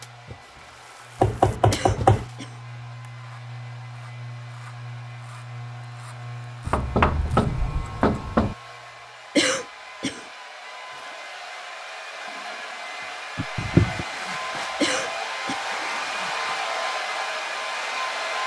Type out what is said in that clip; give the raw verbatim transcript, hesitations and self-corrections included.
(no speech)